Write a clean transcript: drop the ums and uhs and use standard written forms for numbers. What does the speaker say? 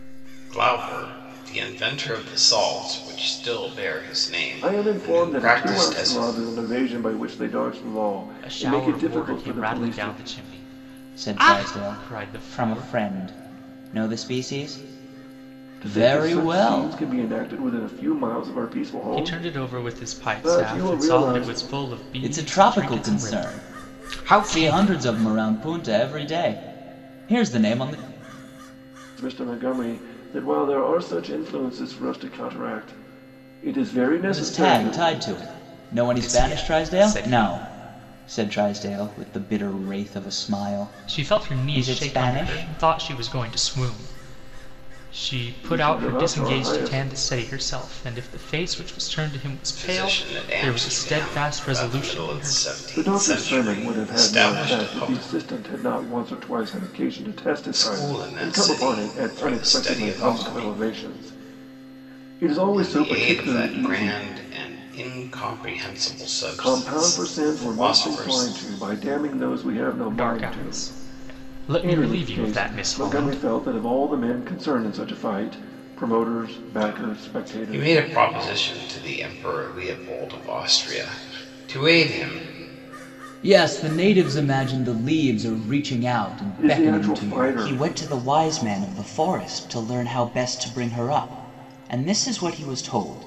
Glauber, the inventor of the salts which still bear his name, I am informed that 2 months law is an evasion by which they dodge the law and make it difficult for the police down the chimney. Said Drysdale, from a friend. Know the species? Very well. Scenes can be enacted within a few miles of our peaceful home. He turned it over with his pipe staff and saw that it was full of bees. It's a tropical concern. How see hundreds of them around Punta every day. Here's the name on the... Mr. Montgomery, that while there are such influences for us to counteract, it is very necessary... There's a tag tied to it. Know any Spanish, Drysdale? No, said Drysdale, with the bitter wraith of a smile. She felt her knees shake under her and thought she was going to swoon. She put out her disengaged hand to steady herself, and if the face which was turned to him was pale, there was a steadfast resolution in her. The doctor's sermon would have had no effect if the assistant had not once or twice had occasion to test his time and come upon it at unexpectedly opposite elevations. It is always so particularly easy. Grand and incomprehensible substance. Compound for sins we're most inclined to by damning those we have no mind to. Let me relieve you of that, Miss Holland. Montgomery felt that of all the men concerned in such a fight, promoters, backers, spectators... He made a proposition to the Emperor Leopold of Austria to aid him. Yes, the natives imagined the leaves are reaching out and beckoning to you. He went to the wise man of the forest to learn how best to bring her up, and this is what he was told.